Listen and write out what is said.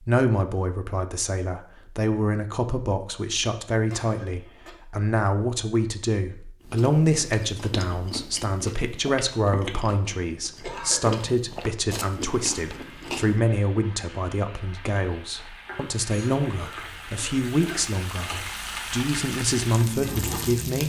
"No, my boy," replied the sailor. "They were in a copper box which shut very tightly. And now what are we to do?" Along this edge of the downs stands a picturesque row of pine trees, stunted, bittered and twisted through many a winter by the upland gales. "I want to stay longer, a few weeks longer. Do you think Mrs. Mumford would forgive me?"